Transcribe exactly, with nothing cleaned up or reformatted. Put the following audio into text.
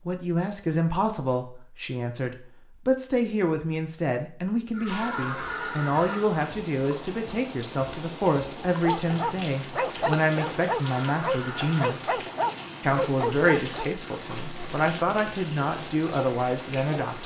"What you ask is impossible," she answered, "but stay here with me instead, and we can be happy. And all you will have to do is to betake yourself to the forest every tenth day, when I am expecting my master the genius." The counsel was very distasteful to me, but I thought I could not do otherwise than adopt it.